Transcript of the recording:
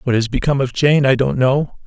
What has become of Jane, I don't know.